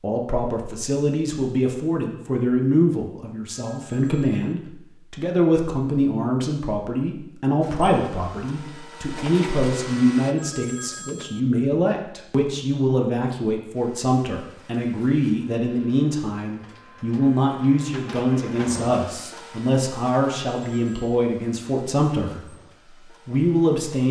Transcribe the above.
All proper facilities will be afforded for the removal of yourself and command, together with company arms and property, and all private property, to any post in the United States which you may elect, which you will evacuate Fort Sumter, and agree that in the meantime you will not use your guns against us, unless ours shall be employed against Fort Sumter. We will abstain